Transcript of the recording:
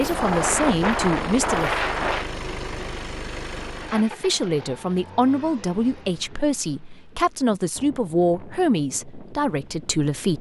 Letter from the same to Mr. An official letter from the Honourable W.H. Percy, Captain of the sloop of war Hermes, directed to Lafitte.